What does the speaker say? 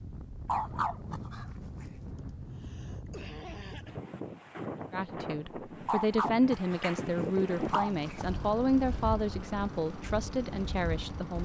Gratitude, for they defended him against their ruder playmates and, following their father's example, trusted and cherished the home